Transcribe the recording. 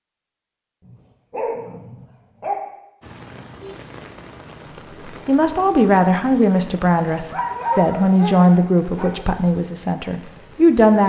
"You must all be rather hungry, Mr. Brandreth," said when he joined the group of which Putney was the centre. "You'd done that